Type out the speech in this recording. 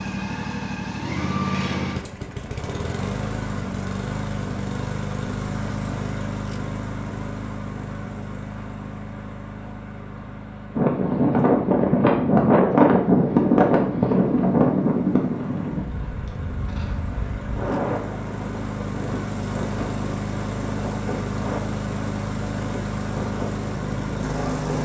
(no speech)